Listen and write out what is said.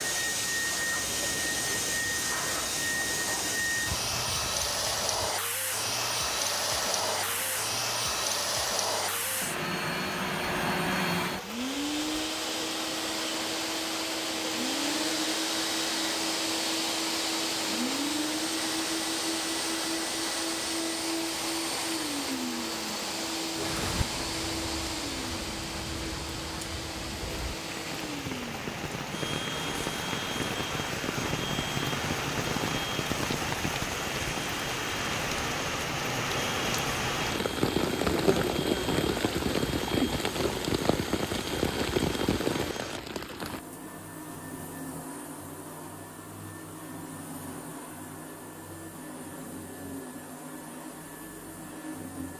(no speech)